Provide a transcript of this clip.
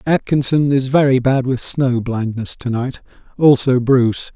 Atkinson is very bad with snow blindness tonight, also Bruce.